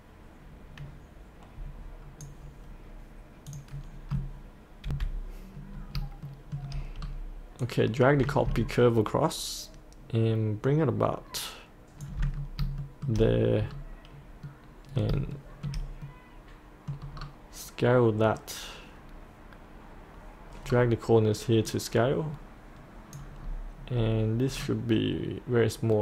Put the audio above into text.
Okay, drag the copy curve across and bring it about there and scale that. Drag the corners here to scale, and this should be very small.